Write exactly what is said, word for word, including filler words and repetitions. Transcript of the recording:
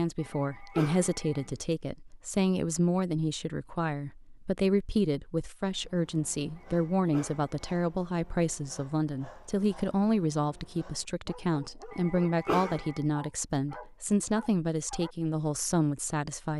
hands before and hesitated to take it, saying it was more than he should require. But they repeated with fresh urgency their warnings about the terrible high prices of London, till he could only resolve to keep a strict account and bring back all that he did not expend, since nothing but his taking the whole sum would satisfy